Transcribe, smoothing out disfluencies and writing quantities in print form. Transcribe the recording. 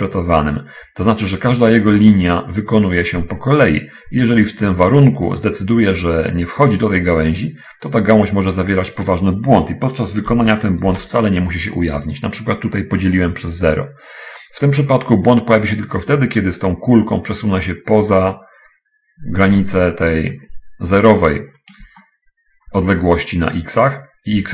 interpretowanym. To znaczy, że każda jego linia wykonuje się po kolei. Jeżeli w tym warunku zdecyduje, że nie wchodzi do tej gałęzi, to ta gałąź może zawierać poważny błąd i podczas wykonania ten błąd wcale nie musi się ujawnić. Na przykład tutaj podzieliłem przez 0. W tym przypadku błąd pojawi się tylko wtedy, kiedy z tą kulką przesunę się poza granicę tej zerowej odległości na x-ach i x